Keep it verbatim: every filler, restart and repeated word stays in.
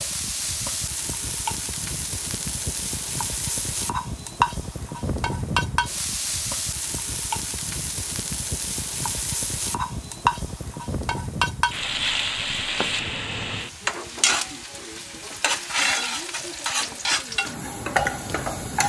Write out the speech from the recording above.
(no speech)